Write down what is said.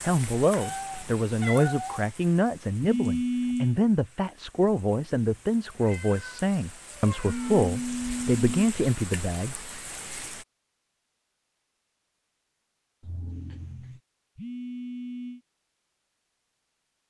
Down below, there was a noise of cracking nuts and nibbling, and then the fat squirrel voice and the thin squirrel voice sang. Drums were full. They began to empty the bags.